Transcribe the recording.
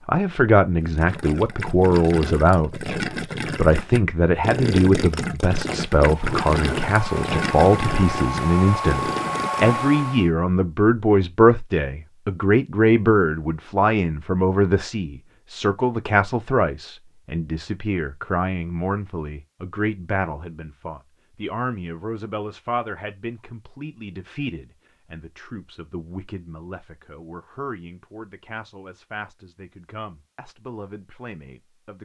I have forgotten exactly what the quarrel was about, but I think that it had to do with the best spell for causing castles to fall to pieces in an instant. Every year on the Bird Boy's birthday, a great gray bird would fly in from over the sea, circle the castle thrice, and disappear, crying mournfully. A great battle had been fought. The army of Rosabella's father had been completely defeated, and the troops of the wicked Malefica were hurrying toward the castle as fast as they could come. Best beloved playmate of the